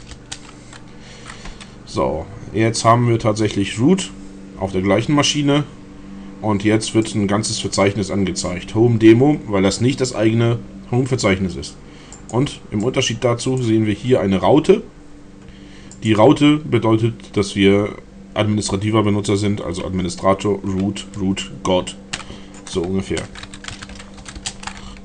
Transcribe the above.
So, jetzt haben wir tatsächlich Root auf der gleichen Maschine. Und jetzt wird ein ganzes Verzeichnis angezeigt. Home Demo, weil das nicht das eigene Home-Verzeichnis ist. Und im Unterschied dazu sehen wir hier eine Raute. Die Raute bedeutet, dass wir administrativer Benutzer sind, also Administrator, Root, God. So ungefähr.